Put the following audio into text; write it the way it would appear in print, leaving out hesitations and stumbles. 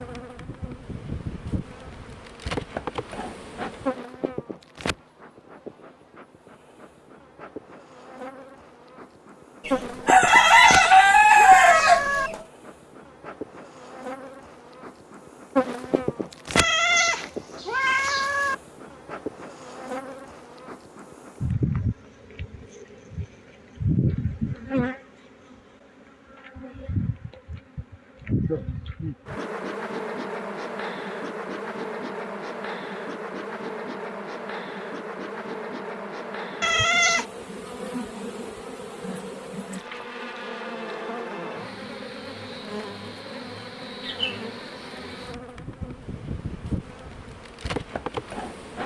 (no speech)